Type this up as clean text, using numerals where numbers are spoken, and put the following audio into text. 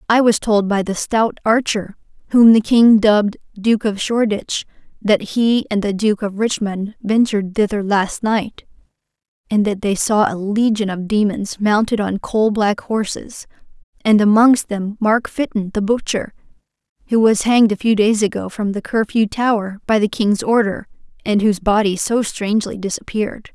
I was told by the stout archer, whom the king dubbed Duke of Shoreditch, that he and the Duke of Richmond ventured thither last night, and that they saw a legion of demons mounted on coal-black horses, and amongst them Mark Fytton the butcher, who was hanged a few days ago from the Curfew Tower by the king's order, and whose body so strangely disappeared.